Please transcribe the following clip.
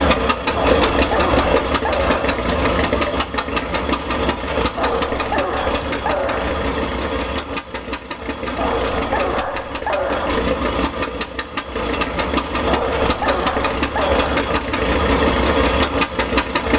(no speech)